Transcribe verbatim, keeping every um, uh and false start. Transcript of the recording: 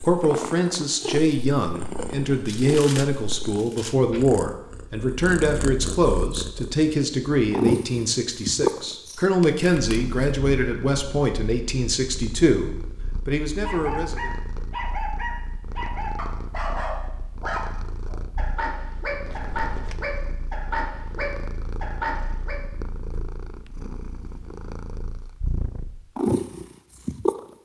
Corporal Francis J. Young entered the Yale Medical School before the war and returned after its close to take his degree in eighteen sixty-six. Colonel Mackenzie graduated at West Point in eighteen sixty-two, but he was never a resident.